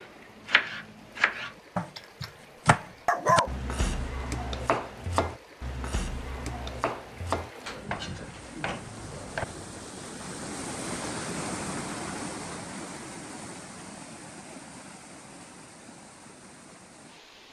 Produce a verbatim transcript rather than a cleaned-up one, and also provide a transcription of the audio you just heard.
(no speech)